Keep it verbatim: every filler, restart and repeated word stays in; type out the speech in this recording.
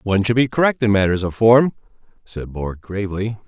"One should be correct in matters of form," said Borg gravely.